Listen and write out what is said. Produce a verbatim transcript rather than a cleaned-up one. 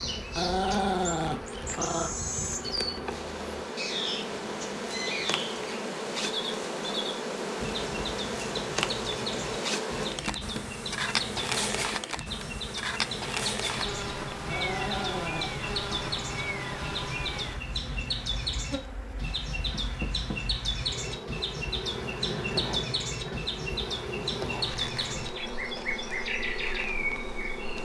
(no speech)